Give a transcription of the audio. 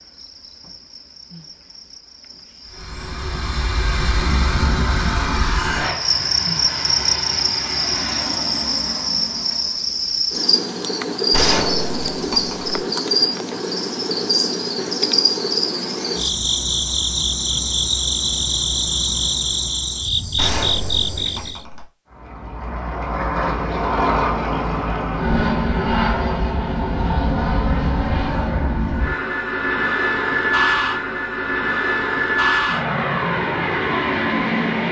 (no speech)